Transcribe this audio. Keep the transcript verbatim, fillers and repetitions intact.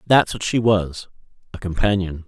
That's what she was, a companion.